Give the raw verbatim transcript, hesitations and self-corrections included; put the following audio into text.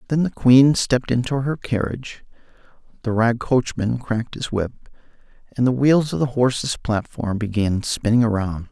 Then the queen stepped into her carriage, the rag coachman cracked his whip, and the wheels of the horse's platform began spinning around.